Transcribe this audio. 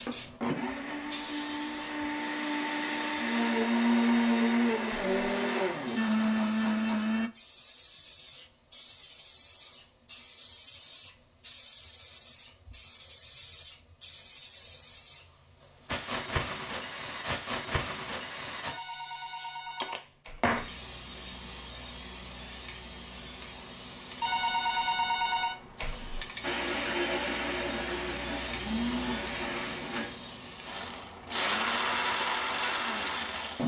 (no speech)